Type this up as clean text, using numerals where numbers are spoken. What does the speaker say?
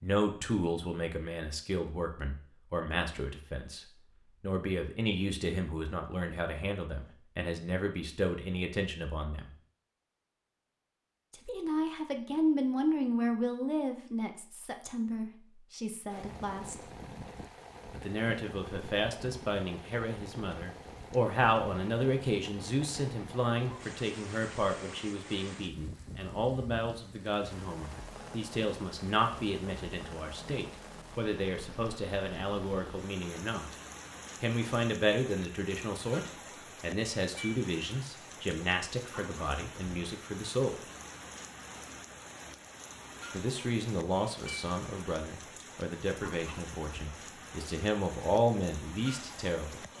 No tools will make a man a skilled workman or master of defense, nor be of any use to him who has not learned how to handle them and has never bestowed any attention upon them. Tibby and I have again been wondering where we'll live next September, she said at last. The narrative of Hephaestus finding Hera his mother, or how on another occasion Zeus sent him flying for taking her part when she was being beaten, and all the battles of the gods in Homer. These tales must not be admitted into our state, whether they are supposed to have an allegorical meaning or not. Can we find a better than the traditional sort? And this has two divisions, gymnastic for the body and music for the soul. For this reason, the loss of a son or brother, or the deprivation of fortune, is to him of all men least terrible,